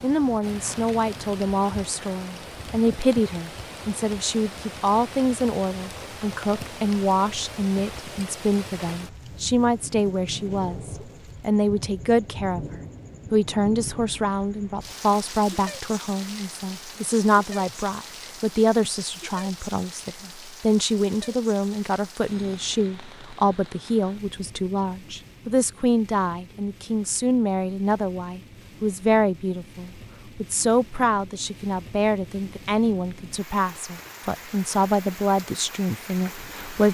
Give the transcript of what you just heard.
In the morning, Snow White told them all her story, and they pitied her, and said if she would keep all things in order, and cook and wash and knit and spin for them, she might stay where she was, and they would take good care of her. So he turned his horse round and brought the false bride back to her home and said, "This is not the right bride. Let the other sister try and put on the slipper." Then she went into the room and got her foot into his shoe, all but the heel, which was too large. But this queen died, and the king soon married another wife, who was very beautiful, but so proud that she could not bear to think that anyone could surpass her. But when saw by the blood that streamed from it what